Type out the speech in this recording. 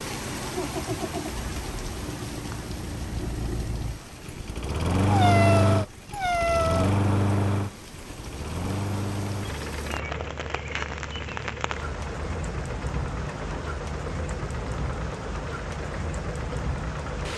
(no speech)